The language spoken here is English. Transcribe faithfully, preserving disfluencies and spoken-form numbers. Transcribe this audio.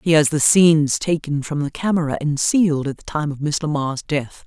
He has the scenes taken from the camera and sealed at the time of Miss Lamar's death.